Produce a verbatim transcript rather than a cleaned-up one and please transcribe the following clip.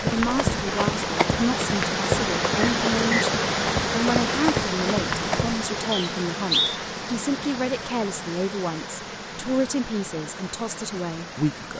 The masterful rascal did not seem to consider it anything unusual, and when I handed him the note upon his return from the hunt, he simply read it carelessly over once, tore it in pieces and tossed it away. A week ago